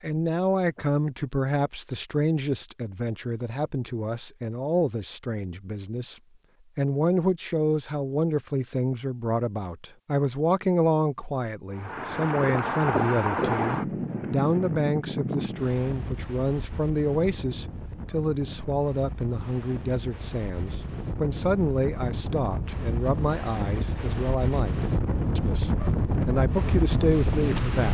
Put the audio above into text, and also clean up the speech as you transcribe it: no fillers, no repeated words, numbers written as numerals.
And now I come to perhaps the strangest adventure that happened to us in all this strange business, and one which shows how wonderfully things are brought about. I was walking along quietly, some way in front of the other two, down the banks of the stream which runs from the oasis till it is swallowed up in the hungry desert sands, when suddenly I stopped and rubbed my eyes as well I might. And I book you to stay with me for that.